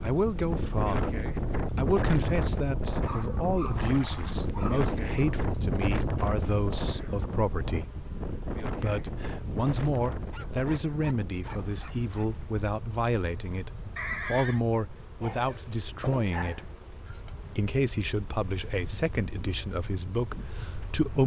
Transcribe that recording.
I will go farther. I will confess that of all abuses the most hateful to me are those of property. But, once more, there is a remedy for this evil without violating it, or the more, without destroying it. In case he should publish a second edition of his book, to